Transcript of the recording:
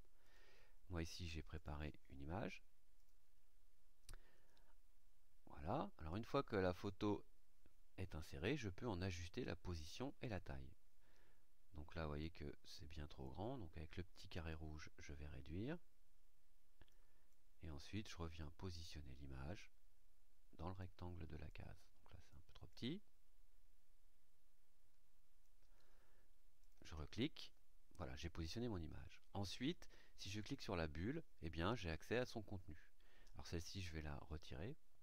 Moi ici j'ai préparé une image. Voilà, alors une fois que la photo est insérée, je peux en ajuster la position et la taille. Donc là vous voyez que c'est bien trop grand, donc avec le petit carré rouge je vais réduire. Et ensuite je reviens positionner l'image dans le rectangle de la case. Donc là c'est un peu trop petit. Je reclique, voilà, j'ai positionné mon image. Ensuite, si je clique sur la bulle, eh bien j'ai accès à son contenu. Alors celle-ci je vais la retirer.